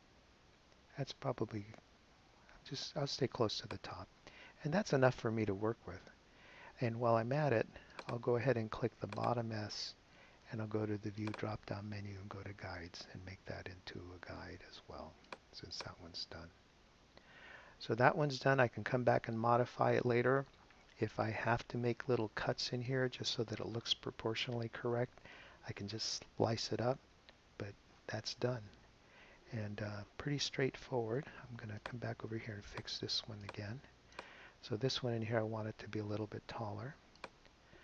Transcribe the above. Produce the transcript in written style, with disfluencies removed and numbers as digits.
That's probably, I'll stay close to the top. And that's enough for me to work with. And while I'm at it, I'll go ahead and click the bottom S, and I'll go to the View drop-down menu and go to Guides and make that into a guide as well, since that one's done. So that one's done. I can come back and modify it later. If I have to make little cuts in here just so that it looks proportionally correct, I can just slice it up, but that's done. And pretty straightforward. I'm going to come back over here and fix this one again. So this one in here, I want it to be a little bit taller.